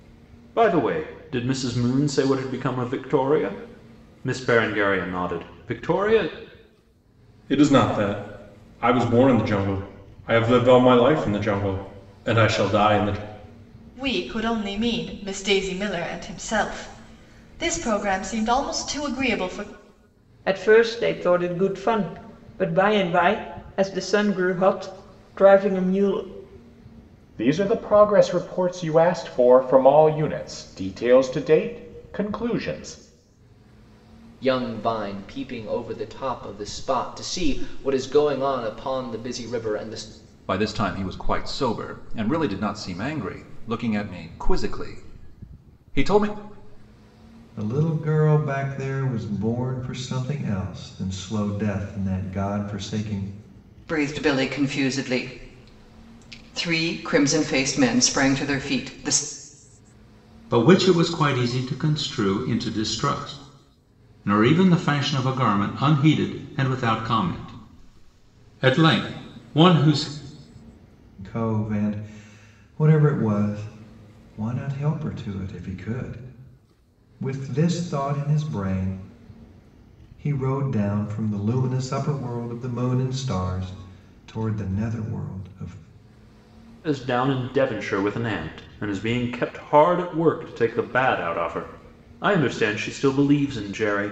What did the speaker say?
By the way, did Mrs. Moon say what had become of Victoria?" Miss Berengaria nodded. "Victoria—" "It is not that. I was born in the jungle. I have lived all my life in the jungle, and I shall die in the jungle." We could only mean Miss Daisy Miller and himself. This program seemed almost too agreeable for... At first they thought it good fun, but by and by, as the sun grew hot, driving a mule... "These are the progress reports you asked for from all units. Details to date, conclusions." Young Vine peeping over the top of the spot to see what is going on upon the busy river and the... By this time he was quite sober, and really did not seem angry, looking at me quizzically. He told me... "The little girl back there was born for something else than slow death in that god-forsaken..." breathed Billy confusedly. 3 crimson-faced men sprang to their feet, but which it was quite easy to construe into distrust, nor even the fashion of a garment unheeded and without comment. At length, one whose cove and whatever it was, why not help her to it if he could? With this thought in his brain, he rode down from the luminous upper world of the moon and stars toward the netherworld of... is down in Devonshire with an aunt, and is being kept hard at work to take the bad out of her. I understand she still believes in Jerry.